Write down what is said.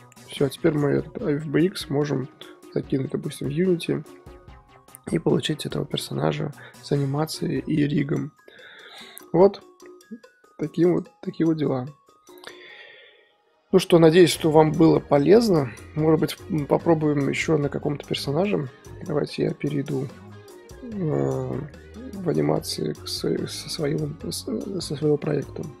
Все, теперь мы этот FBX можем закинуть, допустим, в Unity и получить этого персонажа с анимацией и ригом. Вот такие вот дела. Ну что, надеюсь, что вам было полезно. Может быть, попробуем еще на каком-то персонаже. Давайте я перейду в анимации со своего проекта.